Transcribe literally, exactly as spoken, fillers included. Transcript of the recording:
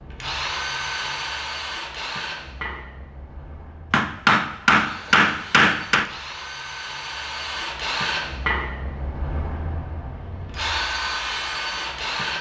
(no speech)